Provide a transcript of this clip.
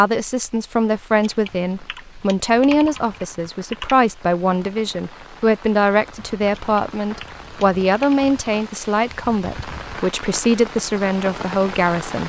other assistance from their friends within, Montoni and his officers were surprised by one division, who had been directed to their apartment, while the other maintained the slight combat which preceded the surrender of the whole garrison.